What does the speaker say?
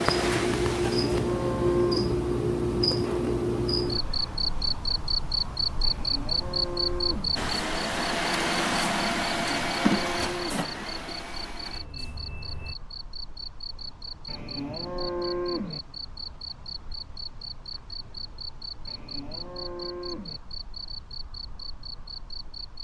(no speech)